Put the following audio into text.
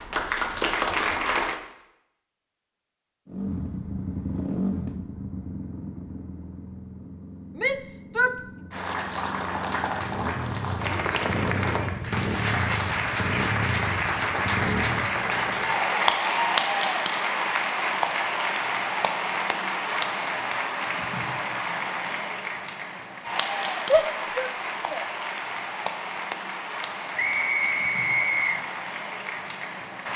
(no speech)